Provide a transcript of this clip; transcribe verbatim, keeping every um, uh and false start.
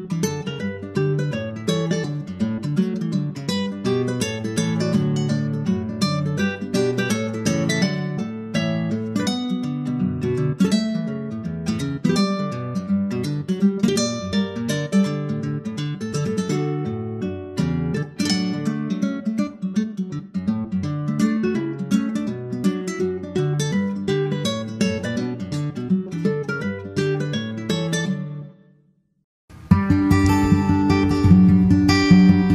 (no speech)